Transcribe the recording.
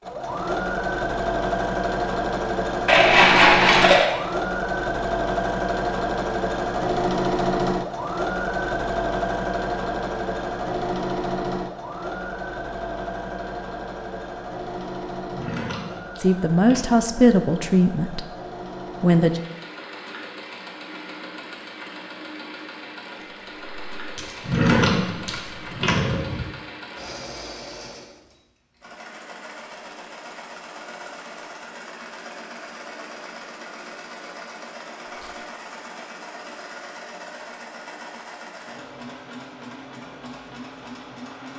Received the most hospitable treatment. When the